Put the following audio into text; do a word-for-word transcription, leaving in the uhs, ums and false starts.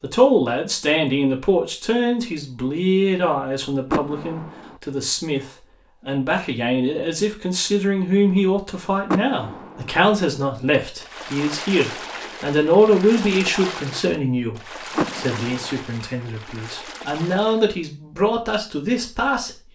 The tall lad standing in the porch turned his bleared eyes from the publican to the smith and back again, as if considering whom he ought to fight now. "The Count has not left. He is here, and an order will be issued concerning you," said the superintendent of police. "And now that he's brought us to this pass,